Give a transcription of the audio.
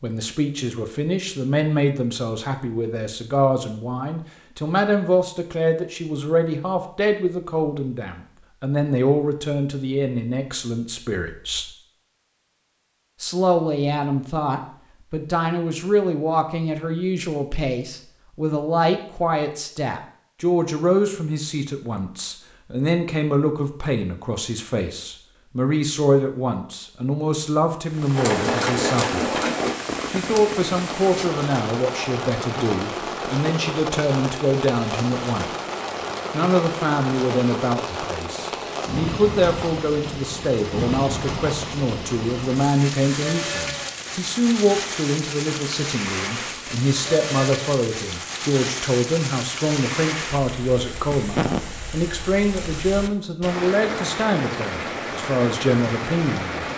When the speeches were finished, the men made themselves happy with their cigars and wine, till Madame Voss declared that she was already half dead with the cold and damp, and then they all returned to the inn in excellent spirits. Slowly, Adam thought, but Dinah was really walking at her usual pace, with a light, quiet step. George arose from his seat at once, and then came a look of pain across his face. Marie saw it at once, and almost loved him the more because he suffered. She thought for some quarter of an hour what she had better do, and then she determined to go down to him at once. None of the family were then about the place, and he could therefore go into the stable and ask a question or two of the man who came to meet him. He soon walked through into the little sitting room, and his stepmother followed him. George told them how strong the French party was at Colmar, and explained that the Germans had not a leg to stand upon, as far as general opinion went.